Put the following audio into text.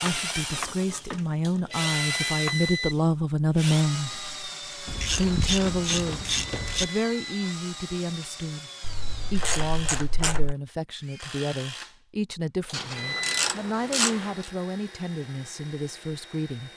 I should be disgraced in my own eyes if I admitted the love of another man. They were terrible words, but very easy to be understood. Each longed to be tender and affectionate to the other, each in a different way, but neither knew how to throw any tenderness into this first greeting.